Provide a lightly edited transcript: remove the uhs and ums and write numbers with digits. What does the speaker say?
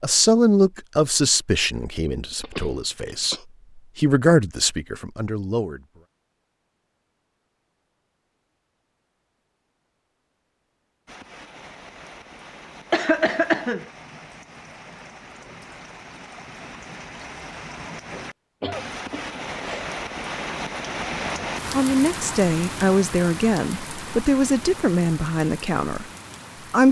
A sullen look of suspicion came into Spatola's face. He regarded the speaker from under lowered brows. On the next day, I was there again, but there was a different man behind the counter.